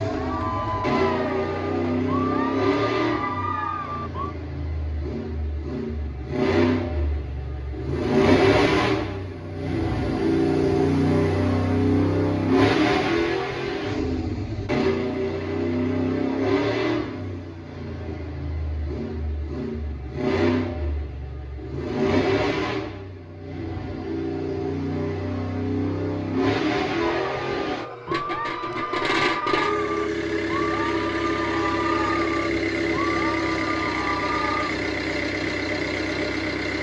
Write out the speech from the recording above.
(no speech)